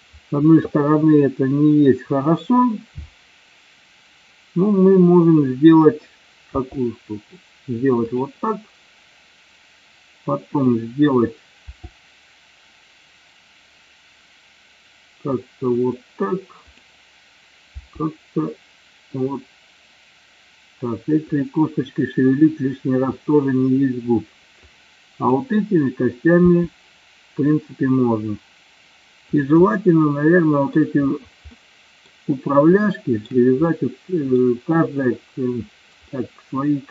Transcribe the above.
С одной стороны, это не есть хорошо, но мы можем сделать такую штуку. Сделать вот так, потом сделать как-то вот так, как-то вот так. Эти косточки шевелить лишний раз тоже не есть губ. А вот этими костями, в принципе, можно. И желательно, наверное, вот эти управляшки привязать каждой к своей